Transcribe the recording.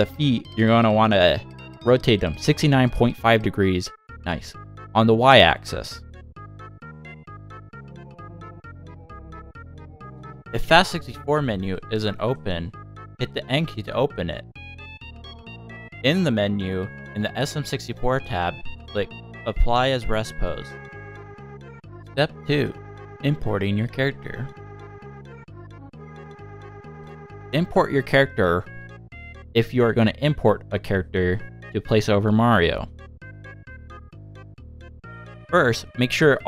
the feet, you're going to want to rotate them 69.5 degrees. Nice. On the y-axis. If FAST64 menu isn't open, hit the N key to open it. In the menu, in the SM64 tab, click Apply as Rest Pose. Step 2. Importing your character. Import your character if you are going to import a character to place over Mario. First, make sure